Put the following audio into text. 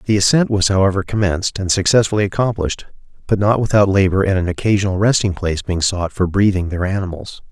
The ascent was, however, commenced and successfully accomplished, but not without labor and an occasional resting place being sought for breathing their animals.